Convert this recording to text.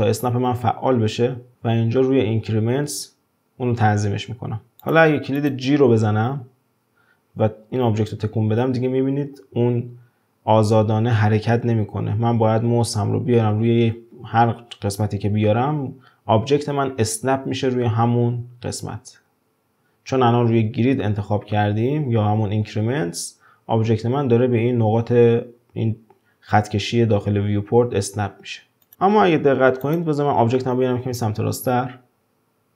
تا اسنپ من فعال بشه و اینجا روی اینکریمنتس اونو تنظیمش میکنم. حالا اگه کلید جی رو بزنم و این آبجکت رو تکون بدم دیگه میبینید اون آزادانه حرکت نمیکنه. من باید موسم رو بیارم روی هر قسمتی که بیارم آبجکت من اسنپ میشه روی همون قسمت. چون الان روی گرید انتخاب کردیم یا همون اینکریمنتس، آبجکت من داره به این نقاط این خط کشی داخل ویوپورت اسنپ میشه. اما اگه دقت کنید بذار من آبجکتم بیارم که سمت راست‌تر.